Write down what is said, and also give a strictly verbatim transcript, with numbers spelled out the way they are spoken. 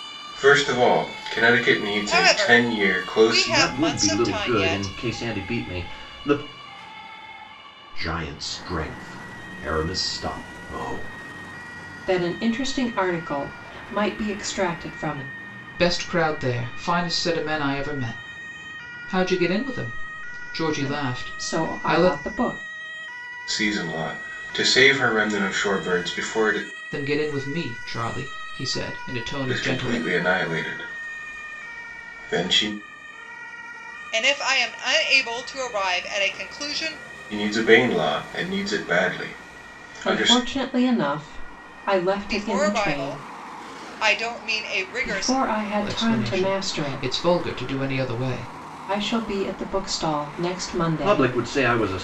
First of all, Connecticut needs a ten-year close... That would be a little good yet. In case Andy beat me. The... Giant strength. Aramis, stop. Oh. That an interesting article might be extracted from it. Best crowd there. Finest set of men I ever met. How'd you get in with them? Georgie laughed. So I, I bought the book. Season lot. To save her remnant of shorebirds before it... Then get in with me, Charlie, he said, in a tone of gentleness. Completely annihilated. Then she... And if I am unable to arrive at a conclusion... He needs a Bane law, and needs it badly. Unfortunately enough, I left it in the train. I don't mean a rigorous... Before I had time to master it. It's vulgar to do any other way. I shall be at the bookstall next Monday. The public would say I was a